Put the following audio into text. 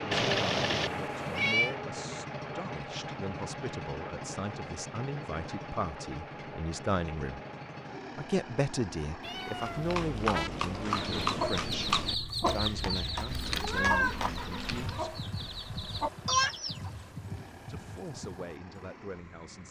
more astonished than hospitable at sight of this uninvited party in his dining room. "I get better, dear, if I can only walk and read a little fresh. Times when I can't, I turn weak and confused." To force a way into that dwelling house and